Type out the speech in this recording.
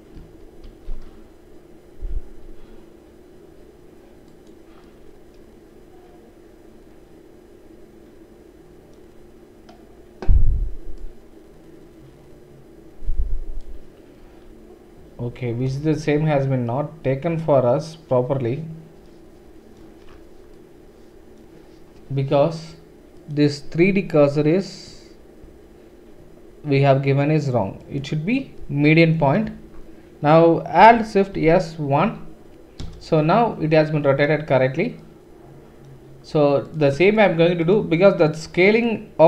Okay, which the same has been not taken for us properly, because this 3D cursor is we have given is wrong. It should be median point. Now Alt Shift S1, so now it has been rotated correctly. So the same I am going to do, because the scaling of